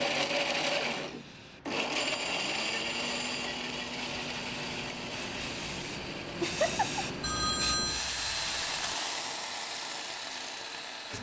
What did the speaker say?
(no speech)